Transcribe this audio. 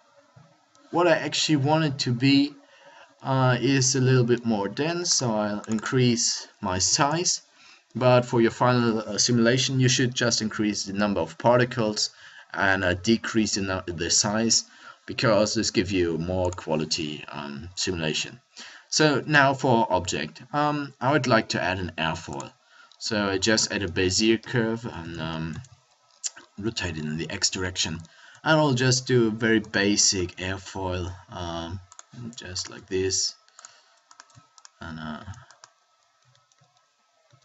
what I actually want it to be is a little bit more dense, so I'll increase my size. But for your final simulation, you should just increase the number of particles and decrease the size, because this gives you more quality simulation. So now for object, I would like to add an airfoil. So I just add a Bezier curve and rotate it in the X direction, and I'll just do a very basic airfoil, just like this, and